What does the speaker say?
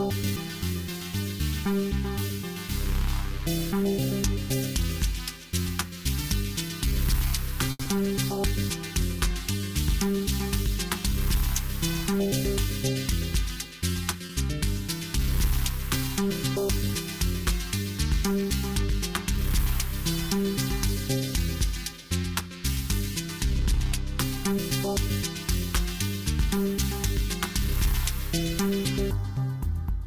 (no speech)